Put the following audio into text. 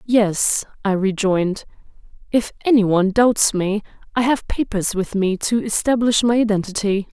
"Yes," I rejoined. "If anyone doubts me, I have papers with me to establish my identity."